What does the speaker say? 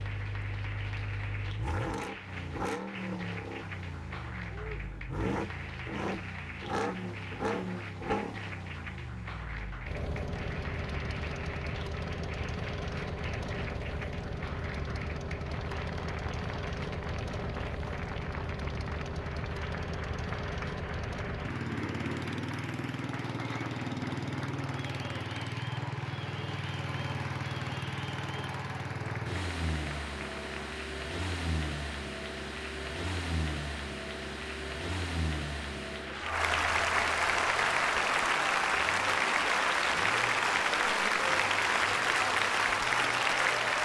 (no speech)